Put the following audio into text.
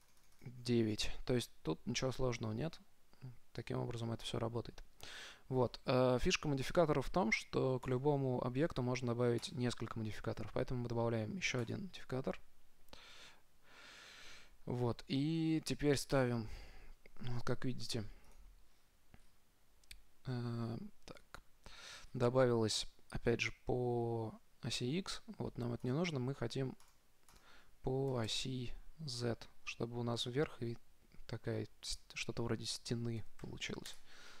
9. То есть тут ничего сложного нет. Таким образом это все работает. Вот. Фишка модификаторов в том, что к любому объекту можно добавить несколько модификаторов. Поэтому мы добавляем еще один модификатор. Вот. И теперь ставим, вот как видите, так, добавилось опять же по оси X. Вот нам это не нужно. Мы хотим по оси Z, чтобы у нас вверх и такая что-то вроде стены получилось.